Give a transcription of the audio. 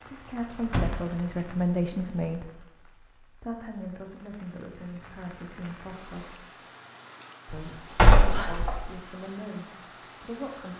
Chris carefully settled and his recommendations made. D'Artagnan thought of nothing but returning to Paris as soon as possible. He was anxious to see some unknown, but of what consequence?